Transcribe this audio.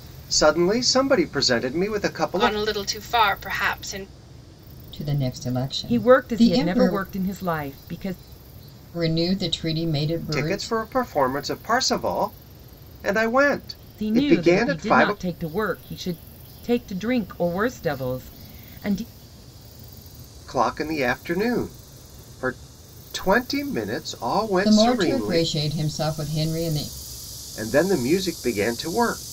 Suddenly, somebody presented me with a couple of... Gone a little too far, perhaps, in... To the next election. He worked as he had never worked in his life, because... Renewed the treaty made at Bruges. Tickets for a performance at Parsifal, and I went. He knew that if he did not take to work, he should take to drink, or worse devils, and... O'clock in the afternoon. For 20 minutes, all went serenely. The more to ingratiate himself with Henry and the... And then the music began to work.